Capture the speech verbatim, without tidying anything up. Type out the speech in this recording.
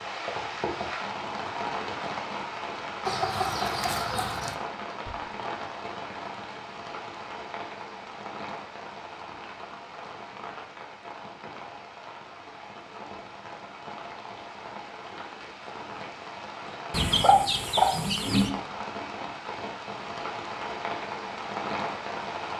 (no speech)